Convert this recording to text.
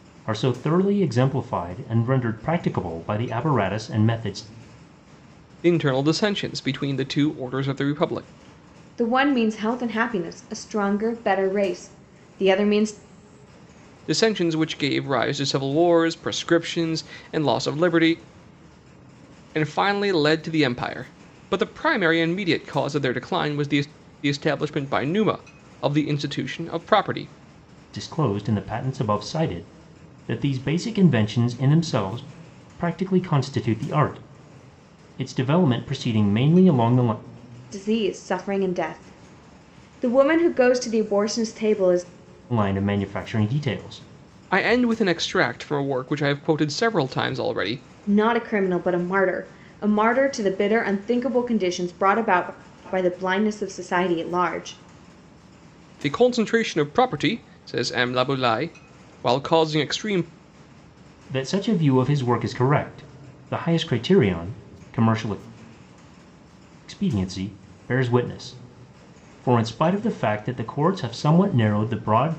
are so thoroughly exemplified and rendered practicable by the apparatus and methods. Internal dissensions between the two orders of the Republic. The one means health and happiness, a stronger, better race. The other means dissensions which gave rise to civil wars, proscriptions, and loss of liberty, and finally led to the Empire. But the primary and immediate cause of their decline was the establishment by Numa of the institution of property. Disclosed in the patents above cited, that these basic inventions in themselves practically constitute the art, its development proceeding mainly along the line disease, suffering, and death. The woman who goes to the abortionist table is line of manufacturing details. I end with an extract from a work which I have quoted several times already. Not a criminal, but a martyr to the bitter, unthinkable conditions brought about by the blindness of society at large. The concentration of property, says M. Laboulaye, while causing extreme... That such a view of his work is correct. The highest criterion, commercial expediency, bears witness. For in spite of the fact that the courts have somewhat narrowed the broad